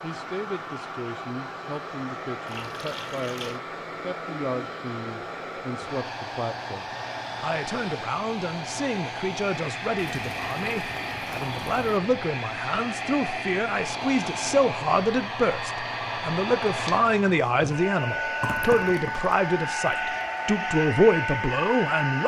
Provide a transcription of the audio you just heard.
He stayed at the station, helped in the kitchen, cut firewood, kept the yard clean, and swept the platform. I turned around and, seeing the creature just ready to devour me, having the bladder of liquor in my hands, through fear I squeezed it so hard that it burst, and the liquor flying in the eyes of the animal, totally deprived it of sight, stooped to avoid the blow, and